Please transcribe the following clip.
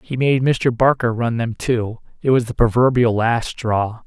He made Mr. Barker run them too. It was the proverbial last straw.